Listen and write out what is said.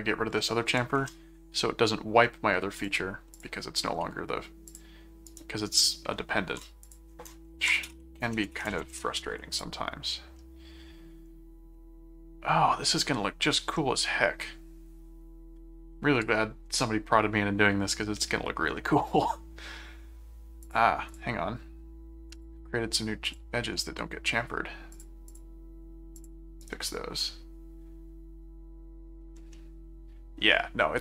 get rid of this other chamfer so it doesn't wipe my other feature because it's no longer because it's a dependent, which can be kind of frustrating sometimes. Oh, this is gonna look just cool as heck. Really glad somebody prodded me into doing this because it's gonna look really cool. Ah, hang on. Created some new edges that don't get chamfered. Fix those. Yeah, no,